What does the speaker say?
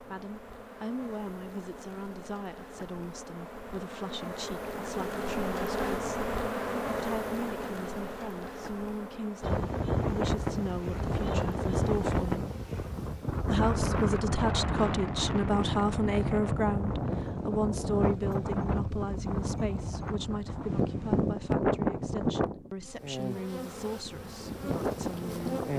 Madam, I am aware my visits are undesired, said Ormiston, with a flushing cheek and slightly tremulous voice. But I have merely come as my friend, Sir Norman Kingsley, who wishes to know what the future has in store for him. The house was a detached cottage in about half an acre of ground, a one-story building monopolizing the space which might have been occupied by factory extension. The reception room of a sorceress, remarked Sir Norman.